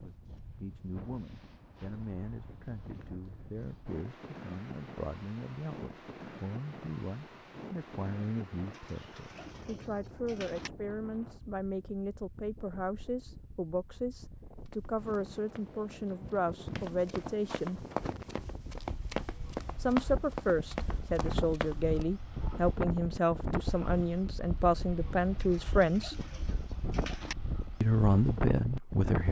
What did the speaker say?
with each new woman. Then a man is attracted to there appears to come a broadening of the outlook, or, if you like, an acquiring of new territory. He tried further experiments by making little paper houses, or boxes, to cover a certain portion of grass or vegetation. "Some supper first," said the soldier gaily, helping himself to some onions and passing the pan to his friends. Her on the bed, with her